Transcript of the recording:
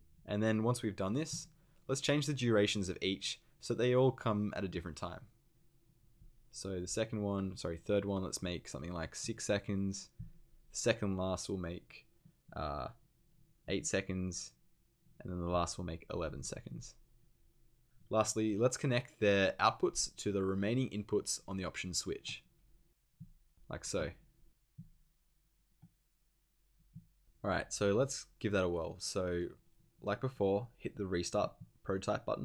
And then once we've done this, let's change the durations of each so they all come at a different time. So the third one, let's make something like 6 seconds. The second last will make 8 seconds. And then the last will make 11 seconds. Lastly, let's connect their outputs to the remaining inputs on the option switch. Like so. Alright, so let's give that a whirl. So like before, hit the restart prototype button.